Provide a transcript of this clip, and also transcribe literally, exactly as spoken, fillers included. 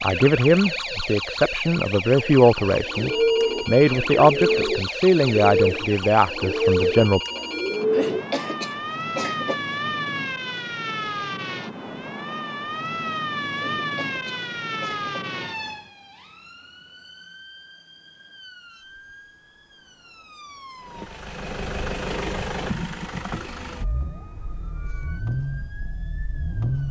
I give it him, with the exception of a very few alterations, made with the object of concealing the identity of the actors from the general